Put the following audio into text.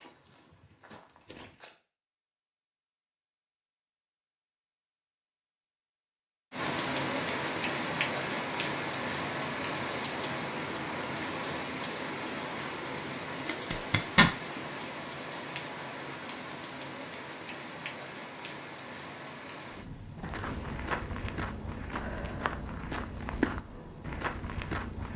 (no speech)